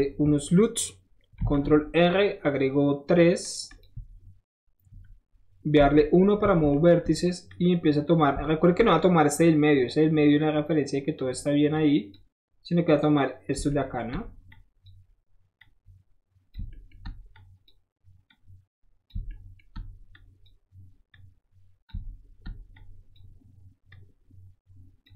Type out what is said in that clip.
unos LUTs. Control R, agrego 3. Voy a darle 1 para mover vértices y empiezo a tomar. Recuerden que no va a tomar este del medio. Este del medio es una referencia de que todo está bien ahí, sino que va a tomar estos de acá, ¿no?